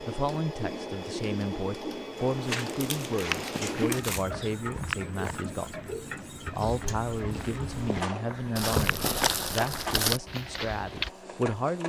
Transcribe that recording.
The following text of the same import forms the concluding words recorded of our Saviour in St. Matthew's Gospel. All power is given to me in heaven and on earth. That of Westminster Abbey would hardly